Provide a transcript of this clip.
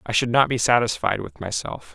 I should not be satisfied with myself.